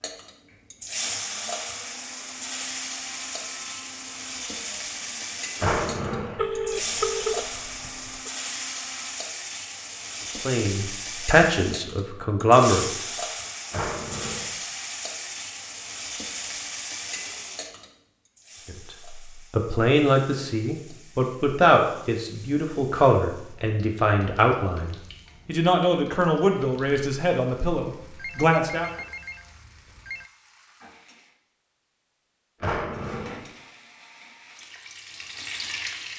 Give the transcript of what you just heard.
Plain patches of conglomerate. A plain like the sea, but without its beautiful color and defined outline. He did not know that Colonel Woodville raised his head on the pillow, glanced after.